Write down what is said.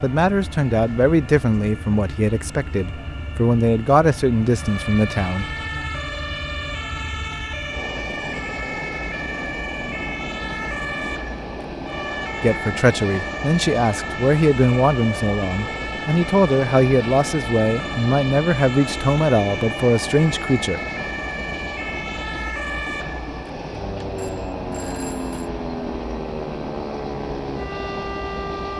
But matters turned out very differently from what he had expected, for when they had got a certain distance from the town, get for treachery. Then she asked where he had been wandering so long, and he told her how he had lost his way and might never have reached home at all but for a strange creature.